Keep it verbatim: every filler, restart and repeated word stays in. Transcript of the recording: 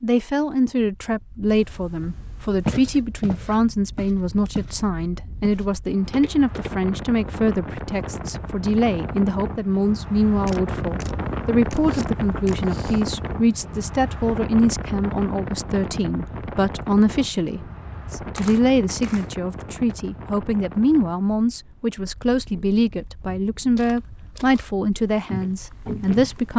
They fell into the trap laid for them, for the treaty between France and Spain was not yet signed, and it was the intention of the French to make further pretexts for delay in the hope that Mons meanwhile would fall. The report of the conclusion of peace reached the stadholder in his camp on August thirteenth, but unofficially, to delay the signature of the treaty, hoping that meanwhile Mons, which was closely beleaguered by Luxemburg, might fall into their hands and thus become